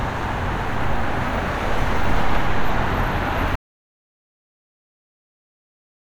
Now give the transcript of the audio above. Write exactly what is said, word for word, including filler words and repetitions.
(no speech)